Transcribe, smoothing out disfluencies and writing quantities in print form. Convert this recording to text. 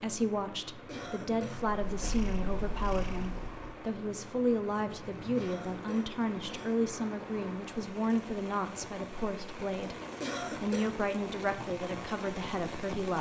As he watched, the dead flat of the scenery overpowered him, though he was fully alive to the beauty of that untarnished early summer green which was worn for the nonce by the poorest blade, and knew brightening directly that it covered the head of her he loved.